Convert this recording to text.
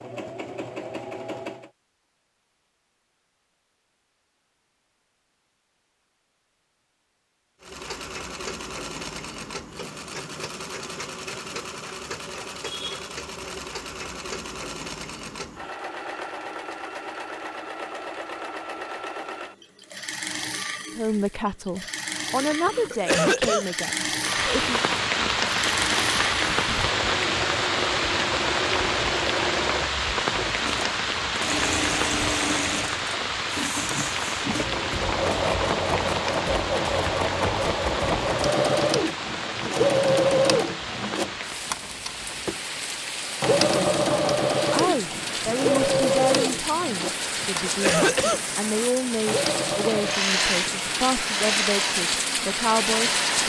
Home the cattle. On another day it came again. Oh, they must be there in time, said the greenhorn, and they all made away from the place as fast as ever they could. The cowboys,